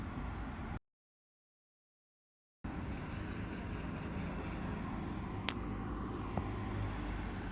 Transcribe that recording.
(no speech)